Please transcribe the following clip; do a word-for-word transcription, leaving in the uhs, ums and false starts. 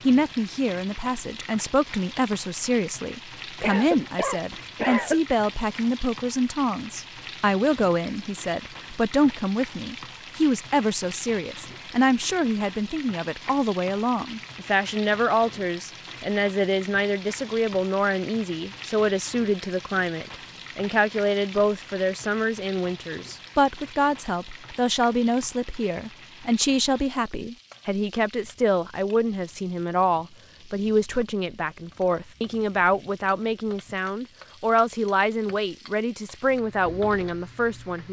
He met me here in the passage and spoke to me ever so seriously. "Come in," I said, and see Belle packing the pokers and tongs. "I will go in," he said, "but don't come with me." He was ever so serious, and I'm sure he had been thinking of it all the way along. The fashion never alters, and as it is neither disagreeable nor uneasy, so it is suited to the climate, and calculated both for their summers and winters. But with God's help, there shall be no slip here, and she shall be happy. Had he kept it still, I wouldn't have seen him at all, but he was twitching it back and forth, sneaking about without making a sound, or else he lies in wait, ready to spring without warning on the first one who